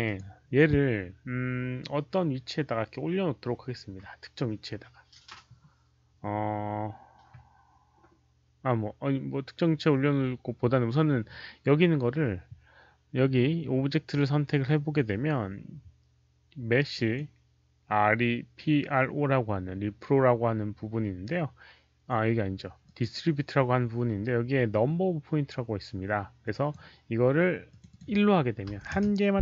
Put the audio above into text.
얘를 어떤 위치에다가 이렇게 올려놓도록 하겠습니다. 특정 위치에다가 특정 위치에 올려놓을 것보다는 우선은 여기 있는 거를 여기 오브젝트를 선택을 해보게 되면 메쉬 REPRO라고 하는 리프로라고 하는 부분이 있는데요. 이게 아니죠. 디스트리뷰트라고 하는 부분이 있는데 여기에 넘버 오브 포인트라고 있습니다. 그래서 이거를 1로 하게 되면 한 개만